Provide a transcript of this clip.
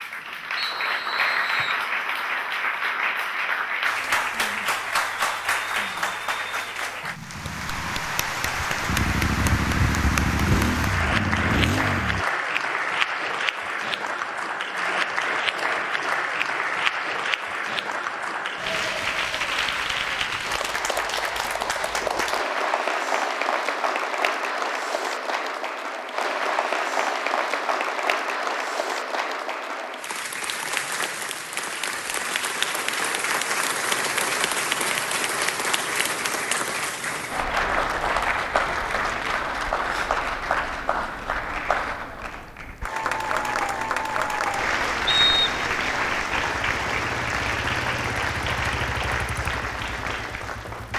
(no speech)